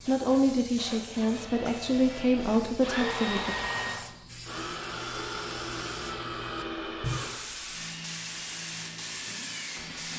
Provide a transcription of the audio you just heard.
Not only did he shake hands, but actually came out to the taxi with the